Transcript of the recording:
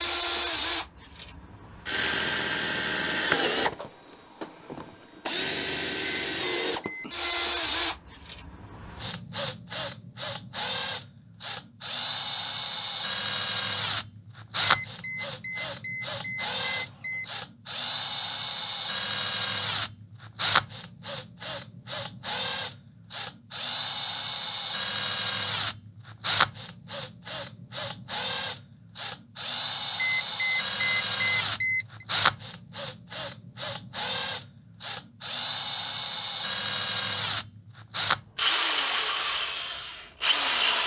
(no speech)